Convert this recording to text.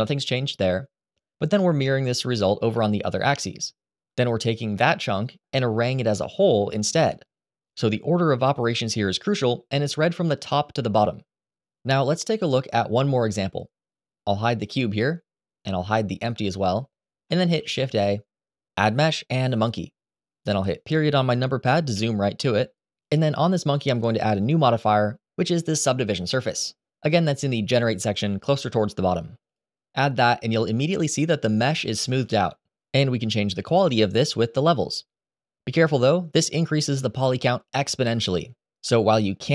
Nothing's changed there. But then we're mirroring this result over on the other axes. Then we're taking that chunk and arraying it as a whole instead. So the order of operations here is crucial, and it's read from the top to the bottom. Now let's take a look at one more example. I'll hide the cube here, and I'll hide the empty as well, and then hit Shift-A, add mesh, and a monkey. Then I'll hit period on my number pad to zoom right to it. And then on this monkey, I'm going to add a new modifier, which is this subdivision surface. Again, that's in the generate section closer towards the bottom. Add that, and you'll immediately see that the mesh is smoothed out. And we can change the quality of this with the levels. Be careful though, this increases the poly count exponentially. So while you can't